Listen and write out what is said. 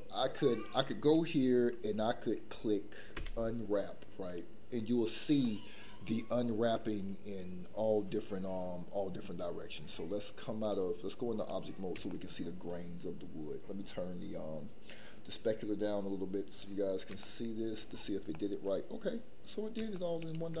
I could go here and I could click unwrap, right? And you will see the unwrapping in all different directions. So let's go into object mode so we can see the grains of the wood. Let me turn the specular down a little bit so you guys can see this, to see if it did it right. Okay, so it did it all in one